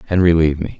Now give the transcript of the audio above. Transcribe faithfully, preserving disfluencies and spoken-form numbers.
and relieve me.